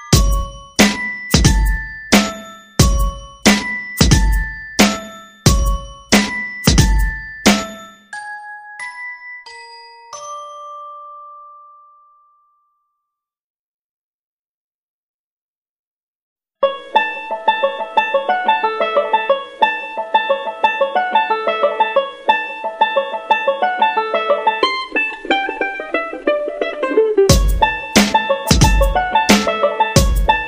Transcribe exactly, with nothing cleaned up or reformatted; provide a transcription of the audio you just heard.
(no speech)